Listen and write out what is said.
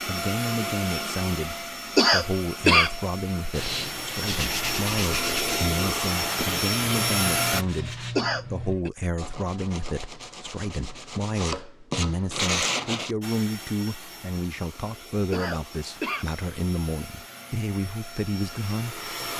Again and again it sounded, the whole air throbbing with it, strident, wild, menacing. Again and again it sounded, the whole air throbbing with it, strident, wild, and menacing. Take your room, you two, and we shall talk further about this matter in the morning. Hey, we hoped that he was gone.